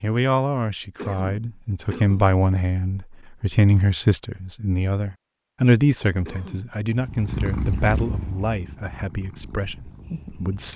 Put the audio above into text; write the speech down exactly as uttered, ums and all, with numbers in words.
"Here we all are," she cried, and took him by one hand, retaining her sister's in the other. Under these circumstances I do not consider the battle of life a happy expression. Would